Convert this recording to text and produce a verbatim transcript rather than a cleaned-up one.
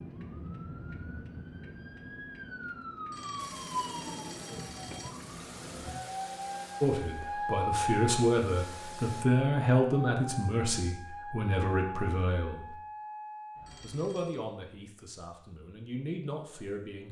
Haunted by the fierce weather that there held them at its mercy whenever it prevailed. There's nobody on the heath this afternoon, and you need not fear being